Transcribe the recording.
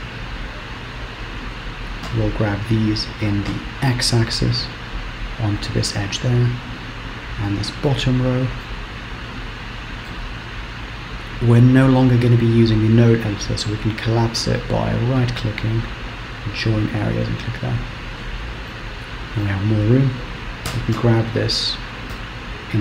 We'll grab these in the x-axis onto this edge there, and this bottom row. We're no longer going to be using the node editor, so we can collapse it by right-clicking, join areas, and click there. And we have more room. We can grab this